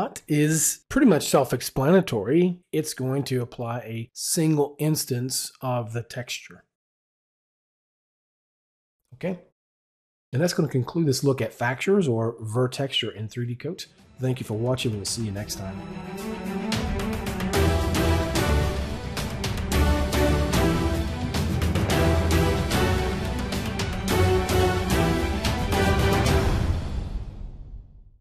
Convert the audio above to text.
is pretty much self-explanatory. It's going to apply a single instance of the texture. Okay, and that's going to conclude this look at factures or vertexture in 3D Coat. Thank you for watching. We'll see you next time.